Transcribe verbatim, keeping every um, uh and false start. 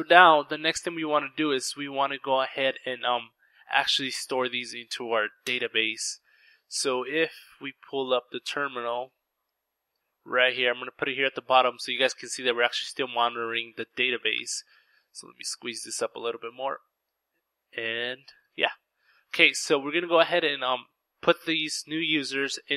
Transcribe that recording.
Now, the next thing we want to do is we want to go ahead and um actually store these into our database. So if we pull up the terminal right here, I'm going to put it here at the bottom so you guys can see that we're actually still monitoring the database. So let me squeeze this up a little bit more. And yeah. Okay, so we're going to go ahead and um put these new users in